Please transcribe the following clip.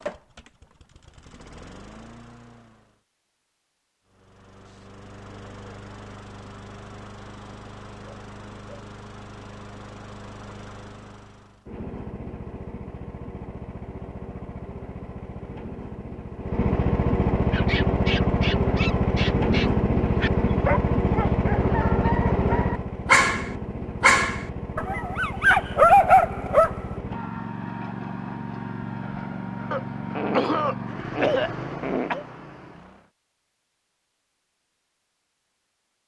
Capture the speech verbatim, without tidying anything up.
(no speech)